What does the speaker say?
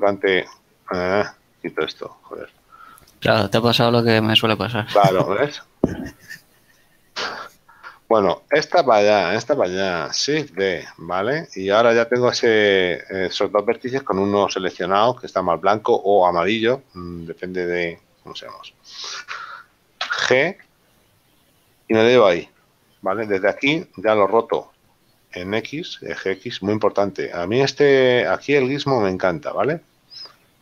Durante... quito esto, joder. Claro, te ha pasado lo que me suele pasar. Claro, ¿ves? Bueno, esta para allá, Shift D, ¿vale? Y ahora ya tengo esos dos vértices con uno seleccionado que está más blanco o amarillo, depende de cómo seamos. G, y me lo llevo ahí, ¿vale? Desde aquí ya lo roto en X, eje X, muy importante. A mí aquí el gizmo me encanta, ¿vale?